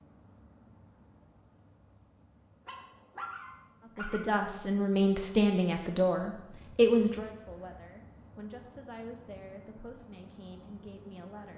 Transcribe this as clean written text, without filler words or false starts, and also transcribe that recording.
Of the dust and remained standing at the door. It was dreadful weather, when just as I was there, the postman came and gave me a letter.